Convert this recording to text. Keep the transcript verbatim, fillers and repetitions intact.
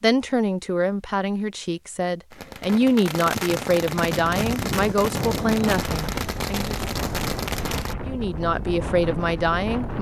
Then turning to her and patting her cheek said, "And you need not be afraid of my dying, my ghost will claim nothing. You need not be afraid of my dying,